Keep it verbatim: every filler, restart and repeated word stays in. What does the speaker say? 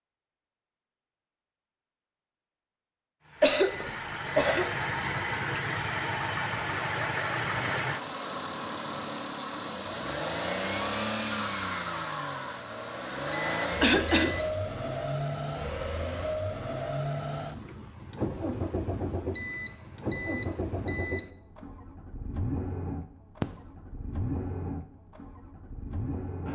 (no speech)